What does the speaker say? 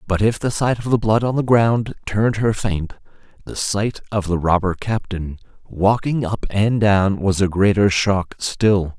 But if the sight of the blood on the ground turned her faint, the sight of the robber captain walking up and down was a greater shock still.